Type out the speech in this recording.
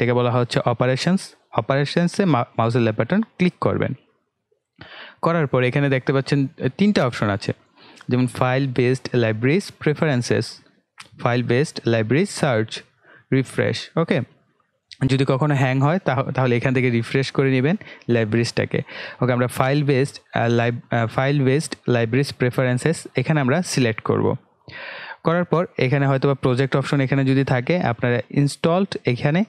এটাকে বলা হচ্ছে অপারেশনসে মাউসের লেফট বাটন ক্লিক করবেন। করার পর এখানে দেখতে পাচ্ছেন 3টা অপশন আছে, যেমন file based libraries, preferences, file based library, search, refresh. ওকে, যদি কখনো হ্যাং হয় তাহলে এখান থেকে রিফ্রেশ করে নেবেন লাইব্রেরিজটাকে। ওকে, আমরা ফাইল বেসড লাইব্রেরিজ প্রেফারেন্সেস এখানে আমরা সিলেক্ট করব। করার পর এখানে হয়তো বা প্রজেক্ট অপশন এখানে যদি থাকে, আপনারা ইনস্টলড এখানে